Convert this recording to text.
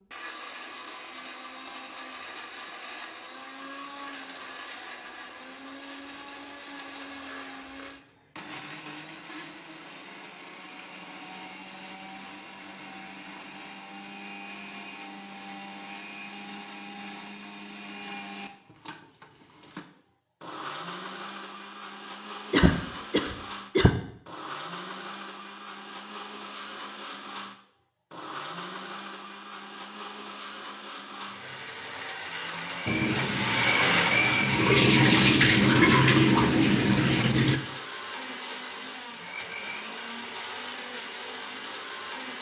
(no speech)